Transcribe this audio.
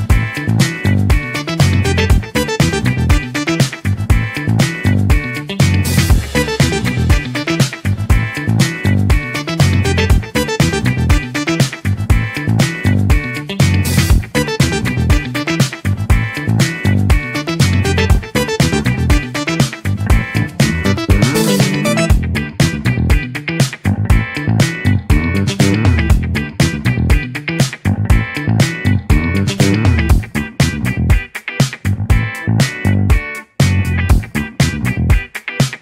(no speech)